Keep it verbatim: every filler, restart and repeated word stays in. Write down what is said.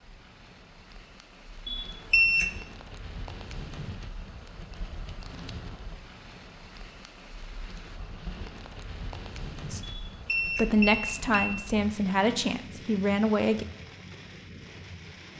But the next time Samson had a chance, he ran away again.